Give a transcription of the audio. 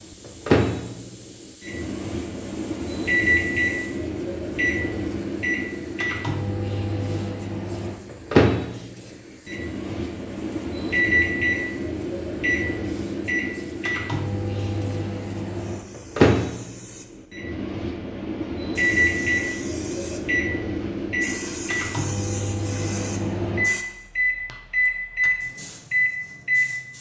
(no speech)